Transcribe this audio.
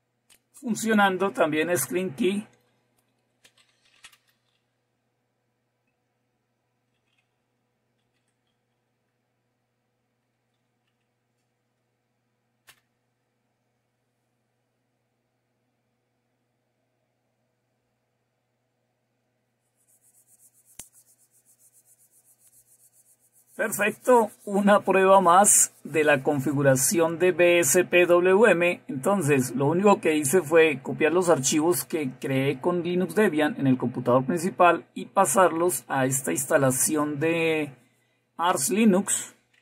funcionando también Screen Key. Perfecto, una prueba más de la configuración de BSPWM. Entonces, lo único que hice fue copiar los archivos que creé con Linux Debian en el computador principal y pasarlos a esta instalación de Ars Linux.